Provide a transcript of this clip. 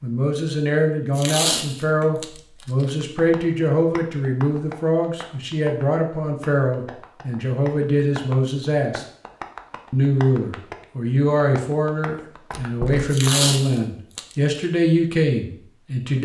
When Moses and Aaron had gone out from Pharaoh, Moses prayed to Jehovah to remove the frogs which he had brought upon Pharaoh, and Jehovah did as Moses asked. New ruler, for you are a foreigner and away from your own land. Yesterday you came, and today